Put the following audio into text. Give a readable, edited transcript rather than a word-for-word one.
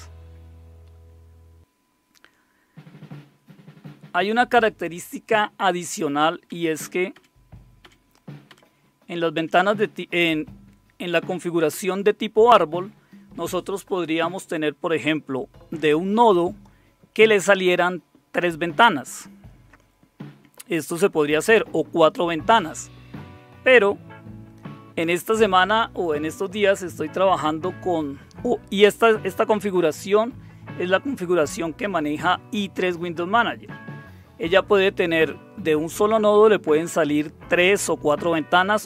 Hay una característica adicional y es que en las ventanas en la configuración de tipo árbol nosotros podríamos tener, por ejemplo, de un nodo que le salieran 3 ventanas. Esto se podría hacer, o 4 ventanas, pero en esta semana o en estos días estoy trabajando con y esta configuración es la configuración que maneja i3 Windows Manager. Ella puede tener de un solo nodo, le pueden salir 3 o 4 ventanas